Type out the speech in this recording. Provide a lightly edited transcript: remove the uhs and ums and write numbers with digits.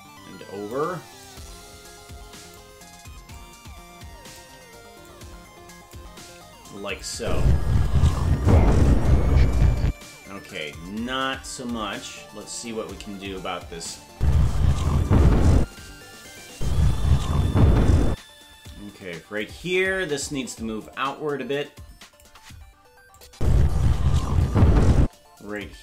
And over. Like so. Okay, not so much. Let's see what we can do about this. Okay, right here, this needs to move outward a bit. Right